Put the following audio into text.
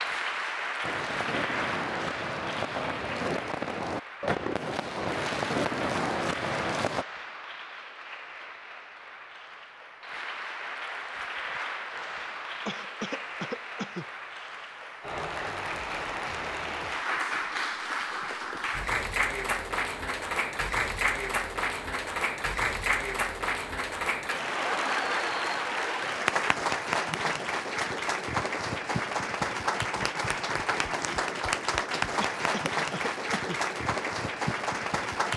(no speech)